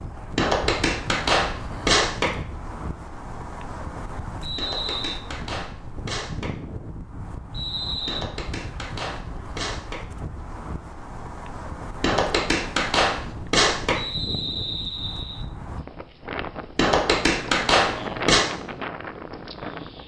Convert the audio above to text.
(no speech)